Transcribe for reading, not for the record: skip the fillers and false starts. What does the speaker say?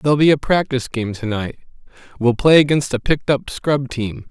There'll be a practice game tonight. We'll play against a picked-up scrub team.